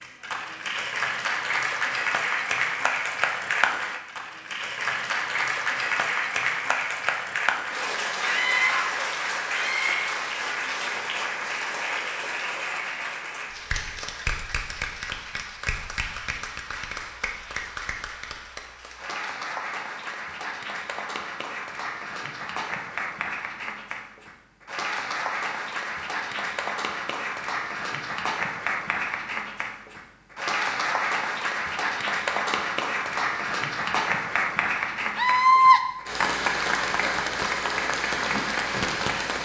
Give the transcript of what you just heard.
(no speech)